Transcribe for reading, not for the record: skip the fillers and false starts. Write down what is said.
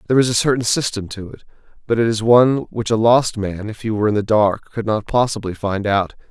There is a certain system to it, but it is one which a lost man, if he were in the dark, could not possibly find out.